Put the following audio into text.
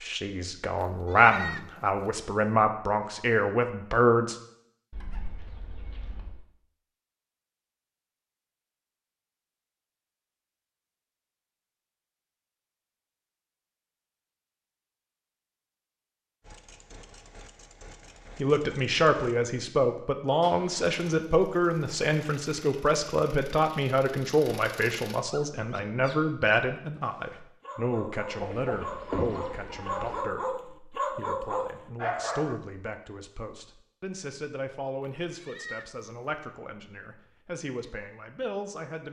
She's gone rotten, I whisper in my Bronx ear with birds. He looked at me sharply as he spoke, but long sessions at poker in the San Francisco Press Club had taught me how to control my facial muscles, and I never batted an eye. "No catch-em letter, no catch-em doctor," he replied, and walked stolidly back to his post. He insisted that I follow in his footsteps as an electrical engineer. As he was paying my bills, I had to